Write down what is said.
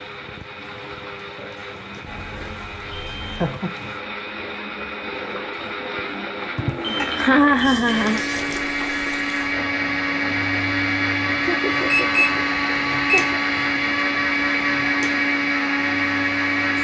(no speech)